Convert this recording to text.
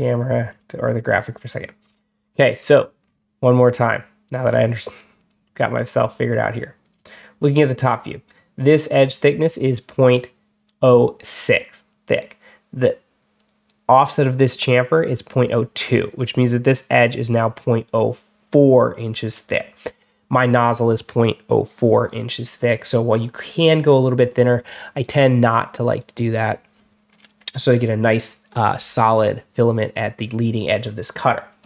camera or the graphic per second. Okay, so one more time, now that I got myself figured out here. Looking at the top view, this edge thickness is 0.06 thick. The offset of this chamfer is 0.02, which means that this edge is now 0.04 inches thick. My nozzle is 0.04 inches thick, so while you can go a little bit thinner, I tend not to like to do that, so you get a nice solid filament at the leading edge of this cutter.